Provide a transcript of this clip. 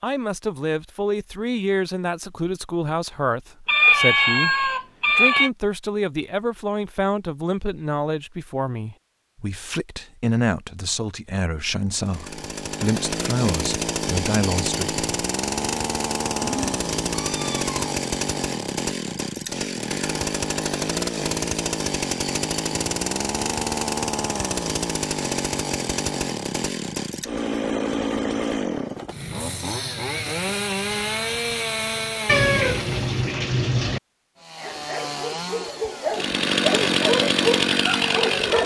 "I must have lived fully 3 years in that secluded schoolhouse hearth," said he, drinking thirstily of the ever-flowing fount of limpid knowledge before me. We flicked in and out of the salty air of Chainsalle, glimpsed flowers in the Gaillon Street.